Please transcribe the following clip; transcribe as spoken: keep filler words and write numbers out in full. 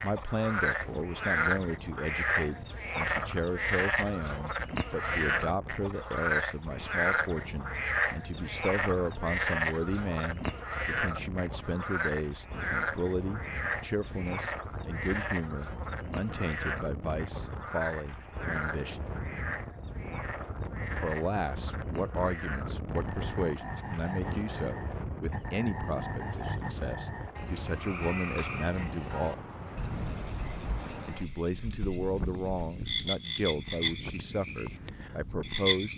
My plan, therefore, was not merely to educate and to cherish her as my own, but to adopt her the heiress of my small fortune, and to bestow her upon some worthy man, with whom she might spend her days in tranquillity, cheerfulness, and good humour, untainted by vice, folly, or ambition. For alas, what arguments, what persuasions can I make use of, with any prospect of success, to such a woman as Madame Duval, and to blazon to the world the wrong, not guilt, by which she suffered? I proposed